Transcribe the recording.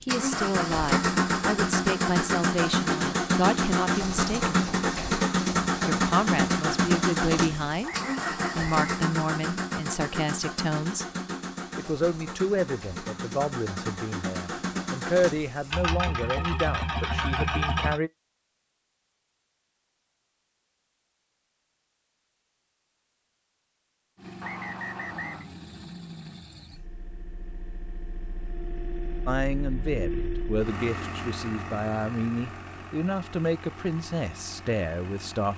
He is still alive. I would stake my salvation on it. God cannot be mistaken." "Your comrades must be a good way behind," remarked the Norman in sarcastic tones. It was only too evident that the goblins had been there, and Curdie had no longer any doubt that she had been carried and varied were the gifts received by Irene, enough to make a princess stare with startled